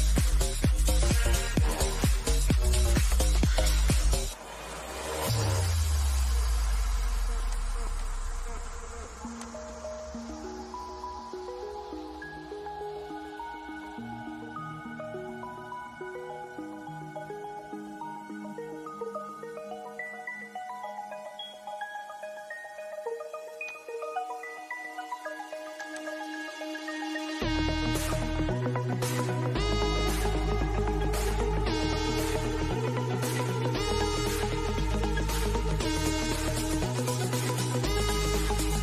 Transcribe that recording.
(no speech)